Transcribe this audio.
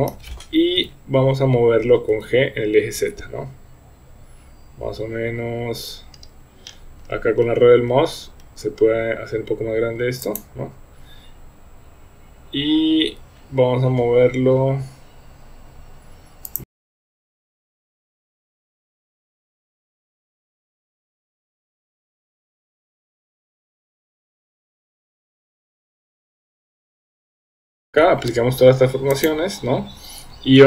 y vamos a moverlo con G en el eje Z, ¿no? Más o menos acá con la rueda del mouse se puede hacer un poco más grande esto, ¿no? Y vamos a moverlo acá, aplicamos todas estas formaciones, ¿no? Y